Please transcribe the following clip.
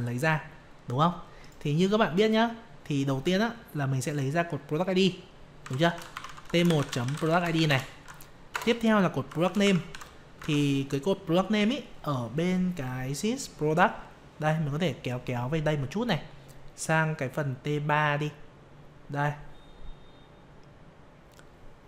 lấy ra, đúng không? Thì như các bạn biết nhá, thì đầu tiên á là mình sẽ lấy ra cột product ID, đúng chưa? T1.product ID này. Tiếp theo là cột product name. Thì cái cột product name ấy ở bên cái sys product, đây mình có thể kéo về đây một chút này, sang cái phần T3 đi. Đây.